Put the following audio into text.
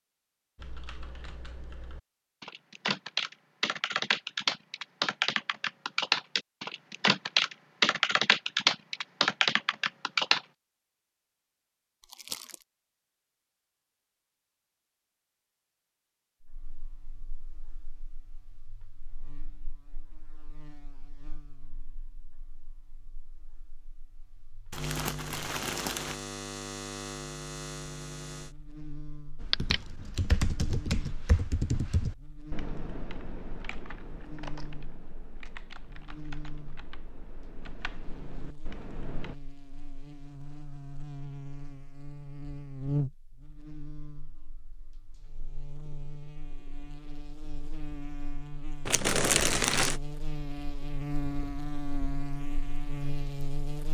(no speech)